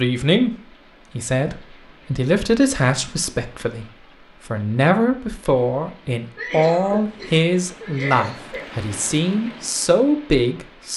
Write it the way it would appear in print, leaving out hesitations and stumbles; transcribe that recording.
"Good evening," he said, and he lifted his hat respectfully, for never before in all his life had he seen so big,